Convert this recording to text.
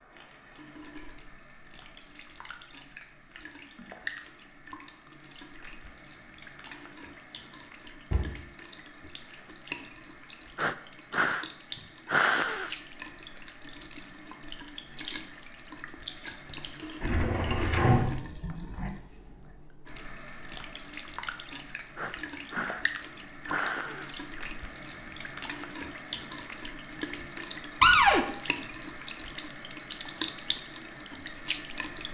(no speech)